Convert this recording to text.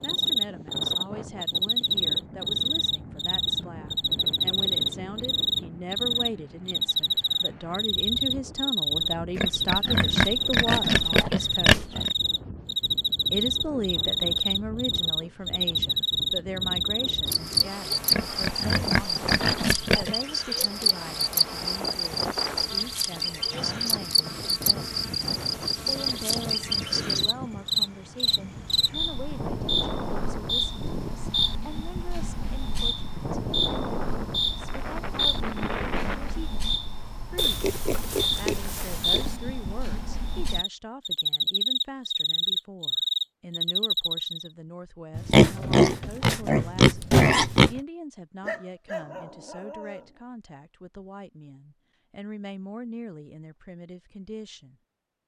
Master Meadow Mouse always had one ear that was listening for that slap, and when it sounded, he never waited an instant, but darted into his tunnel without even stopping to shake the water off his coat. It is believed that they came originally from Asia, but their migration and scattering occurred so long that they have become divided into many groups, each having its own language and code. They embarrass and allow more conversation, run away by those who listen to us, and render us important without harboring their even. Having said those 3 words, he dashed off again even faster than before. In the newer portions of the Northwest and along the coast toward Alaska, the Indians have not yet come into so direct contact with the white men and remain more nearly in their primitive condition.